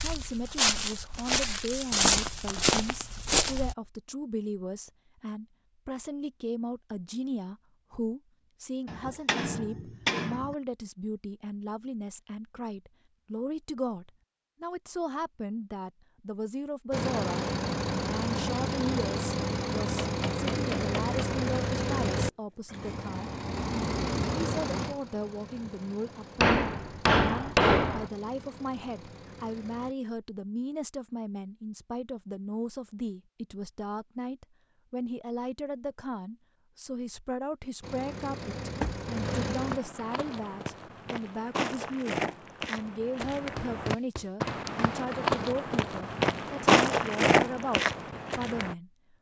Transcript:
How the cemetery was haunted day and night by jinns who were of the true believers, and presently came out a genia who, seeing Hassan asleep, marveled at his beauty and loveliness and cried, "Glory to God!" Now it so happened that the Wazir of Basora, a man short in years, was sitting at the latticed window of his palace opposite the Khan, and he saw the porter walking the mule up and down. Now, by the life of my head, I will marry her to the meanest of my men in spite of the nose of thee. It was dark night when he alighted at the Khan, so he spread out his prayer carpet and took down the saddle bags from the back of his mule and gave her with her furniture in charge of the doorkeeper that he might walk her about. Father man,